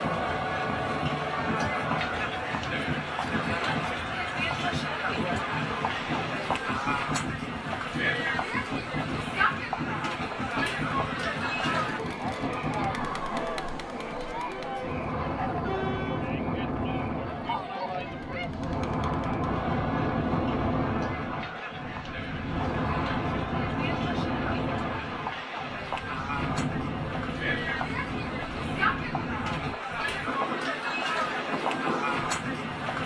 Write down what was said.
(no speech)